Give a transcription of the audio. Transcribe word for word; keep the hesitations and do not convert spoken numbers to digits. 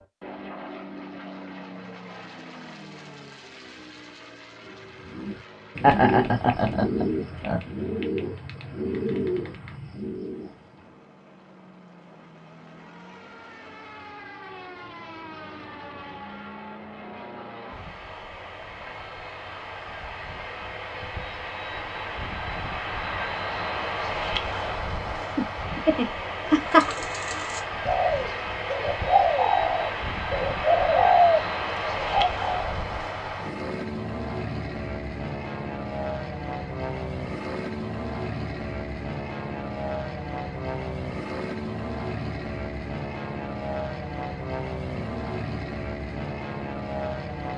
(no speech)